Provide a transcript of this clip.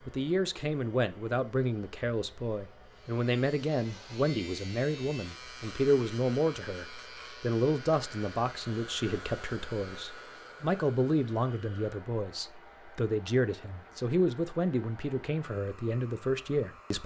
But the years came and went without bringing the careless boy, and when they met again, Wendy was a married woman, and Peter was no more to her than a little dust in the box in which she had kept her toys. Michael believed longer than the other boys, though they jeered at him, so he was with Wendy when Peter came for her at the end of the first year.